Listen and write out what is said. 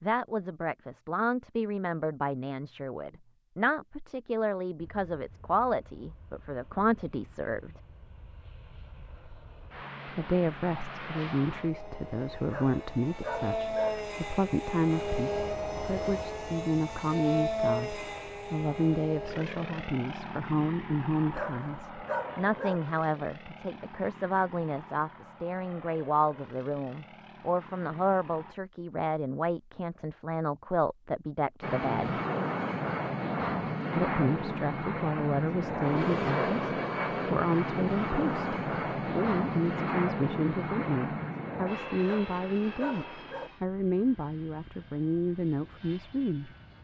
That was a breakfast long to be remembered by Nan Sherwood, not particularly because of its quality, but for the quantity served. A day of rest, it is in truth to those who have learnt to make it such, a pleasant time of peace, a privileged season of commune with God, a loving day of social happiness for home and home friends. Nothing, however, could take the curse of ugliness off the staring gray walls of the room, or from the horrible turkey red and white Canton flannel quilt that bedecked the bed. But perhaps drafted while the letter was still in his office, or on its way to the post, or in its transmission to Vintner. I was standing by when you did it. I remained by you after bringing you the note from Miss Reed.